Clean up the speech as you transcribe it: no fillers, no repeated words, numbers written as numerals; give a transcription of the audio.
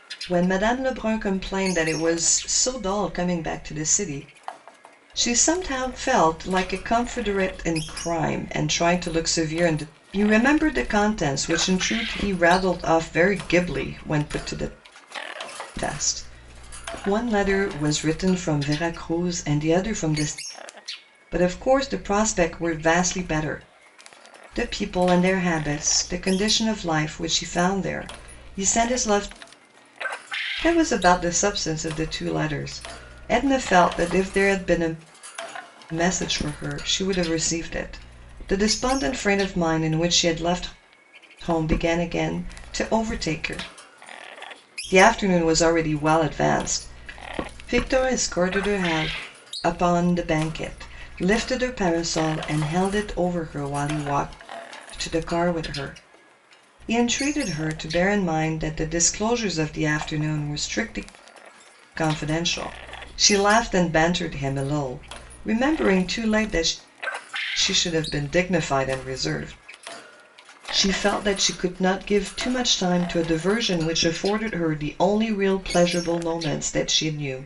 When Madame Lebrun complained that it was so dull coming back to the city, she somehow felt like a confederate in crime and tried to look severe. He remembered the contents, which in truth he rattled off very glibly when put to the test. One letter was written from Veracruz and the other from the... But of course the prospects were vastly better. The people and their habits, the condition of life which he found there. He sent his love. That was about the substance of the 2 letters. Edna felt that if there had been a message for her, she would have received it. The despondent frame of mind in which she had left home began again to overtake her. The afternoon was already well advanced. Victor escorted her out upon the banquette, lifted her parasol, and held it over her while he walked to the car with her. He entreated her to bear in mind that the disclosures of the afternoon were strictly confidential. She laughed and bantered him a little, remembering too late that she should have been dignified and reserved. She felt that she could not give too much time to a diversion which afforded her the only real pleasurable moments that she knew.